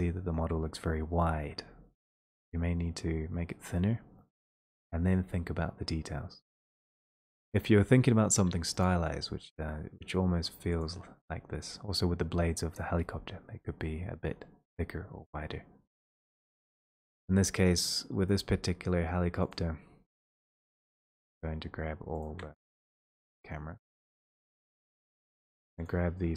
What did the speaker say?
see that the model looks very wide. You may need to make it thinner and then think about the details. If you're thinking about something stylized, which almost feels like this, also with the blades of the helicopter, they could be a bit thicker or wider. In this case, with this particular helicopter, I'm going to grab all the camera and grab these